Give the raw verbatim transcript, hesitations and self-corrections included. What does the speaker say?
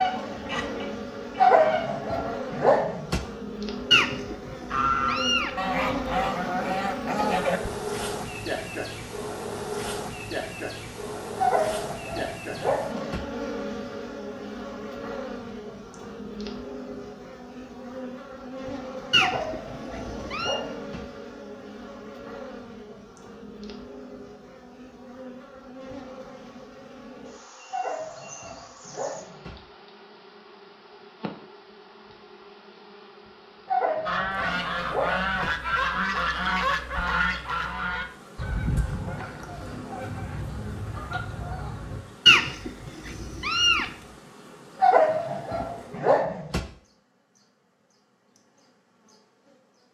(no speech)